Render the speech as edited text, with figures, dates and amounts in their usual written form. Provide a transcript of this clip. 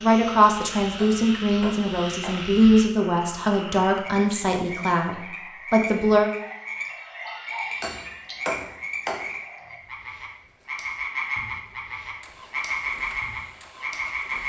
Right across the translucent greens and roses and blues of the west hung a dark, unsightly cloud, like the blur.